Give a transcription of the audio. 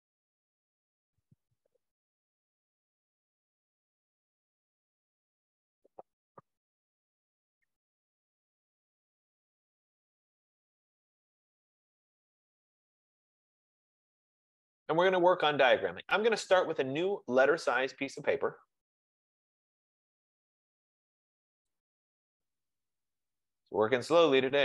And we're going to work on diagramming. I'm going to start with a new letter size piece of paper. Working slowly today.